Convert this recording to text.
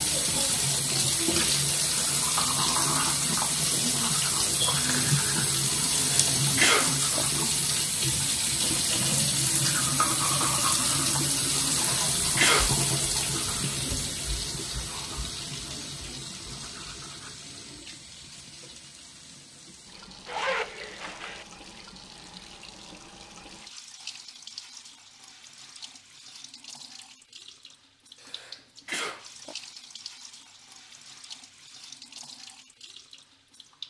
(no speech)